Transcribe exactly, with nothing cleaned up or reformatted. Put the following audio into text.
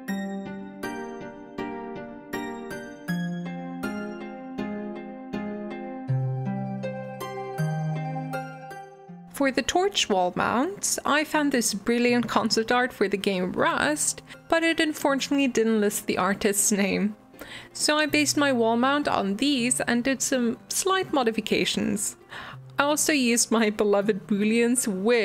For the torch wall mounts, I found this brilliant concept art for the game Rust, but it unfortunately didn't list the artist's name. So I based my wall mount on these and did some slight modifications. I also used my beloved booleans with